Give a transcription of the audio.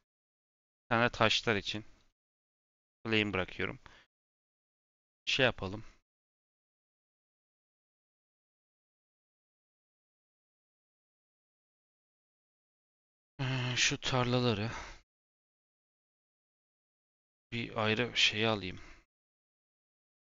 Bir tane taşlar için flame bırakıyorum. Şey yapalım. Şu tarlaları bir ayrı şey alayım.